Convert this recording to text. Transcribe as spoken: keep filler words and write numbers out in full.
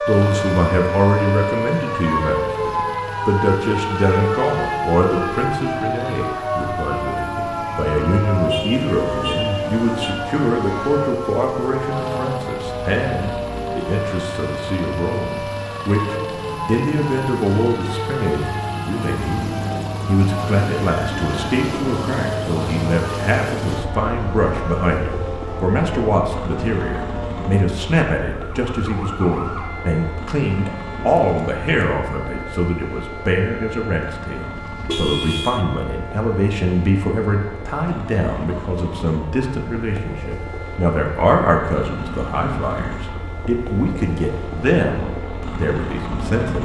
those whom I have already recommended to your majesty, the Duchess d'Alencon or the Princess Renee, replied Louis. By a union with either of them, you would secure the cordial cooperation of Francis and the interests of the See of Rome, which, in the event of a war with Spain, you may need. He was glad at last to escape through a crack, though he left half of his fine brush behind him, for Master Watson, the terrier, made a snap at it just as he was going, and cleaned all the hair off of it so that it was bare as a rat's tail. So refinement and elevation be forever tied down because of some distant relationship. Now there are our cousins, the high flyers. If we could get them, there would be some sense in it.